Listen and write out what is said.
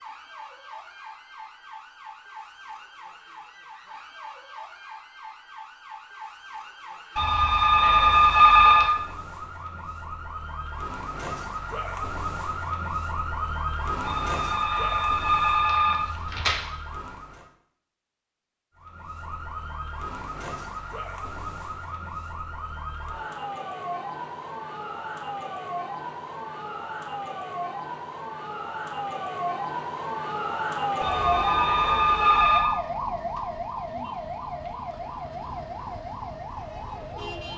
(no speech)